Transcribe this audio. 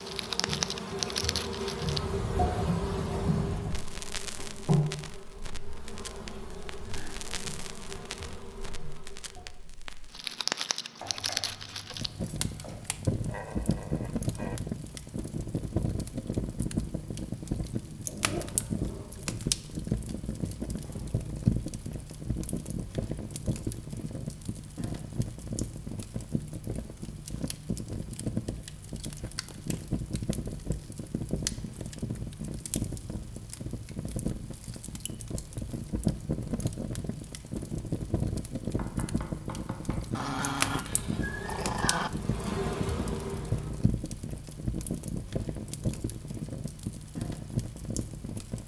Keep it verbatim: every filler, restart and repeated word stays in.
(no speech)